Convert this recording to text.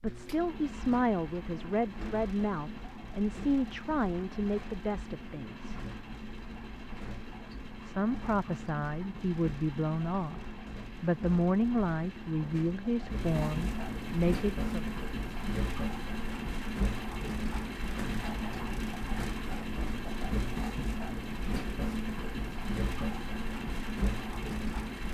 But still he smiled with his red mouth and seemed trying to make the best of things. Some prophesied he would be blown off, but the morning light revealed his form, naked.